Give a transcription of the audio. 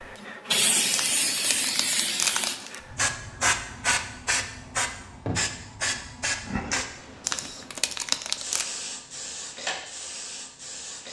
(no speech)